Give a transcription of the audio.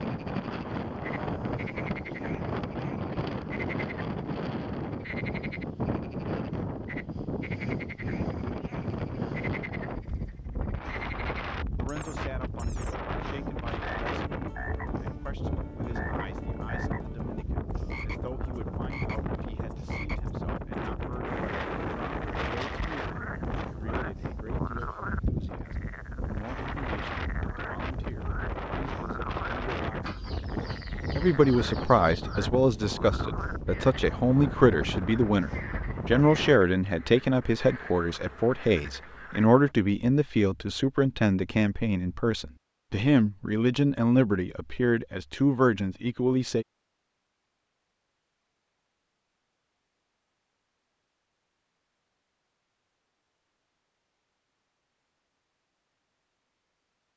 Lorenzo sat up on his throne, shaken by his blessing and awe, and questioned with his eyes the eyes of the Dominican, as though he would find out if he had deceived himself and not heard aright. The old spirit created a great deal of enthusiasm. The northern contingent, the volunteers, the Friesians, and the Wallaces. Everybody was surprised as well as disgusted that such a homely critter should be the winner. General Sheridan had taken up his headquarters at Fort Hays in order to be in the field to superintend the campaign in person. To him, religion and liberty appeared as two virgins equally sacred.